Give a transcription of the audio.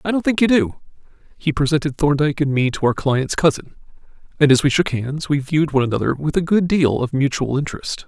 I don't think you do. He presented Thorndyke and me to our client's cousin, and as we shook hands, we viewed one another with a good deal of mutual interest.